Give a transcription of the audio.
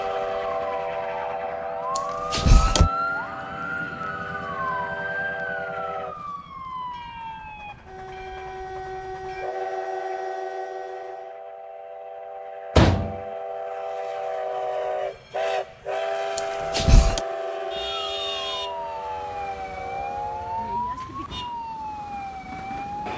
(no speech)